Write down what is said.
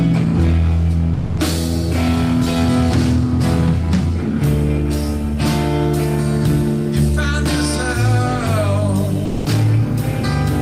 (no speech)